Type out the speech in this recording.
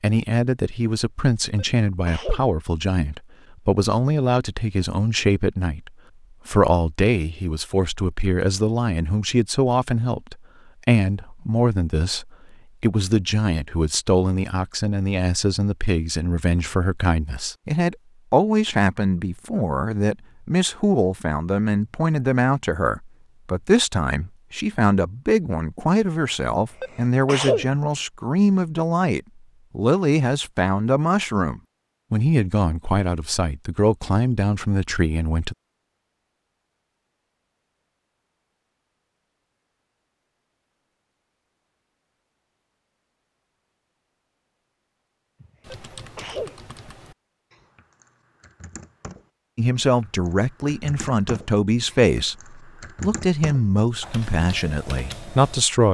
and he added that he was a prince enchanted by a powerful giant, but was only allowed to take his own shape at night. For all day he was forced to appear as the lion whom she had so often helped, and, more than this, it was the giant who had stolen the oxen and the asses and the pigs in revenge for her kindness. It had always happened before that Miss Hoole found them and pointed them out to her, but this time she found a big one quite of herself, and there was a general scream of delight. "Lily has found a mushroom." When he had gone quite out of sight, the girl climbed down from the tree and went to himself directly in front of Toby's face, looked at him most compassionately. "Not destroy